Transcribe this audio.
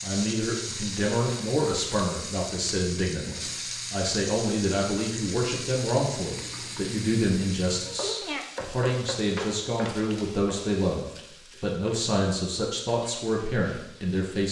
I'm neither condemner nor a spurner, Malchus said indignantly. I say only that I believe you worship them wrongfully, that you do them injustice. Partings they had just gone through with those they loved, but no signs of such thoughts were apparent in their faces.